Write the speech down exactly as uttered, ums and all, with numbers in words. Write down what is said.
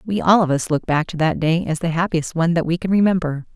We all of us look back to that day as the happiest one that we can remember.